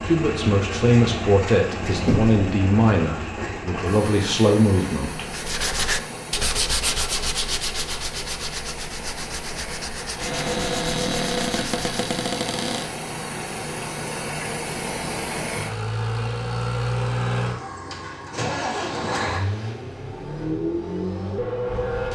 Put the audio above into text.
Schubert's most famous quartet is the one in D minor, with a lovely slow movement.